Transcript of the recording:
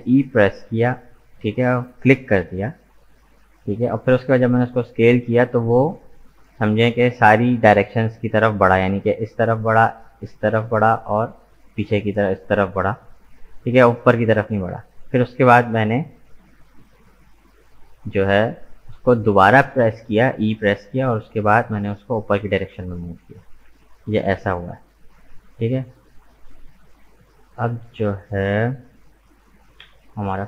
ई press किया, ठीक है, और क्लिक कर दिया, ठीक है, और फिर उसके बाद जब मैंने उसको स्केल किया तो वो समझें कि सारी डायरेक्शंस की तरफ बढ़ा, यानी कि इस तरफ बढ़ा, इस तरफ बढ़ा और पीछे की तरफ इस तरफ बढ़ा, ठीक है, ऊपर की तरफ नहीं बढ़ा। फिर उसके बाद मैंने जो है उसको दोबारा प्रेस किया, ई प्रेस किया, और उसके बाद मैंने उसको ऊपर की डायरेक्शन में मूव किया। ये ऐसा हुआ है, ठीक है। अब जो है हमारा